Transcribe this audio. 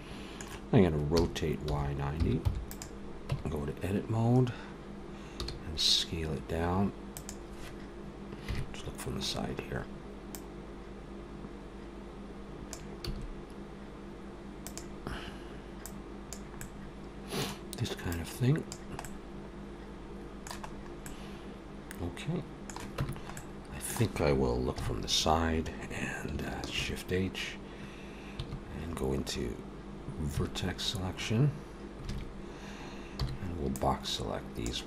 I'm going to rotate Y90, go to edit mode, and scale it down. Just look from the side here. This kind of thing. Okay. I think I will look from the side and Shift H and go into vertex selection, and we'll box select these